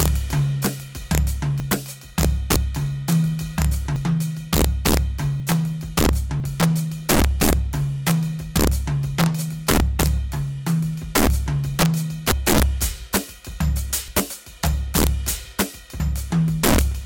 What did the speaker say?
(no speech)